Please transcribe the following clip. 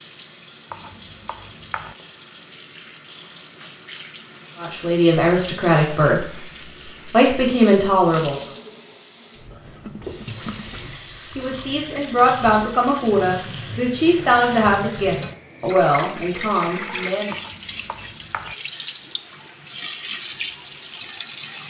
Lady of aristocratic birth. Life became intolerable. He was seized and brought bound to Kamakura, the chief town of the House of Gift. Well, and Tom managed.